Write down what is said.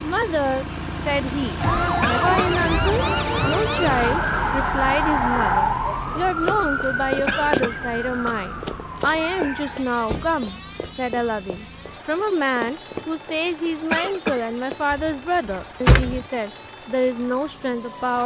"Mother," said he. "Have I an uncle?" "No, child," replied his mother. "You have no uncle by your father's side or mine." "I am just now come," said Aladdin, "from a man who says he is my uncle and my father's brother." "See," he said, "there is no strength or power